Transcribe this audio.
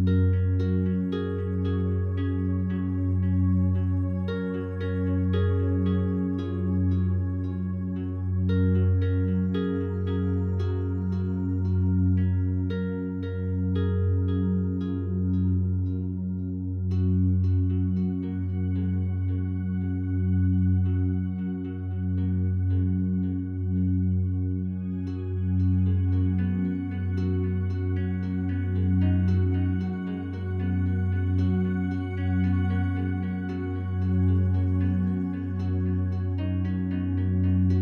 (no speech)